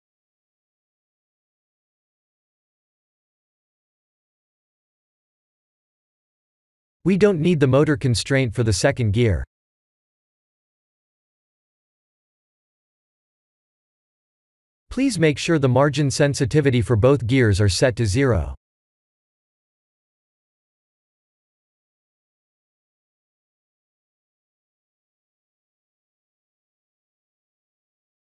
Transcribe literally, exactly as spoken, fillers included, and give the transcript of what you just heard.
We don't need the motor constraint for the second gear. Please make sure the margin sensitivity for both gears are set to zero.